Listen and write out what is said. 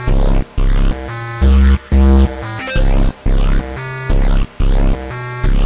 (no speech)